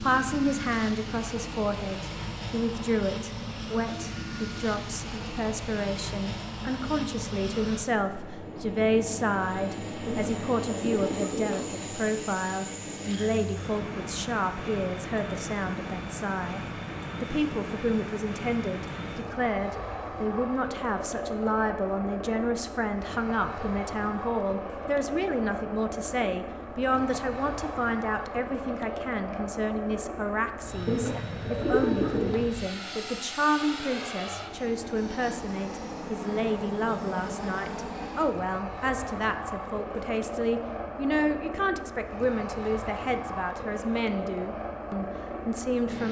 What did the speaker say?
Passing his hand across his forehead, he withdrew it, wet with drops of perspiration. Unconsciously to himself, Gervase sighed, as he caught a view of her delicate profile, and Lady Fulkeward's sharp ears heard the sound of that sigh. The people for whom it was intended declared they would not have such a libel on their generous friend hung up in their town hall. There is really nothing more to say, beyond that I want to find out everything I can concerning this Araxes, if only for the reason that the charming princess chose to impersonate his lady love last night. "Oh, well, as to that," said Fulkeward hastily, "you know, you can't expect women to lose their heads about her as men do," and seemed from